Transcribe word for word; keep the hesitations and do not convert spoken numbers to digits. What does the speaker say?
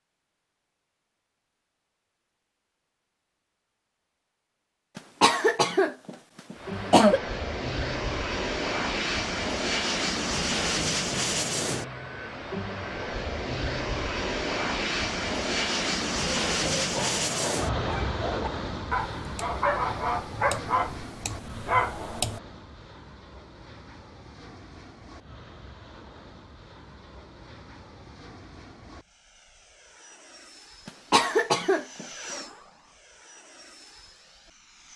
(no speech)